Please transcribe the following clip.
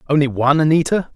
Only one, Anita?